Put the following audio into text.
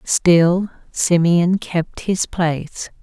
Still, Simeon kept his place.